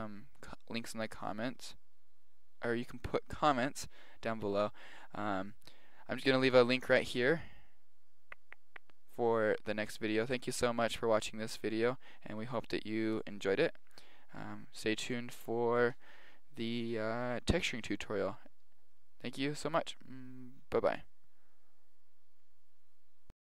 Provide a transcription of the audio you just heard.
links in the comments, or you can put comments down below. I'm just going to leave a link right here for the next video. Thank you so much for watching this video, and we hope that you enjoyed it. Stay tuned for the texturing tutorial. Thank you so much. Bye-bye.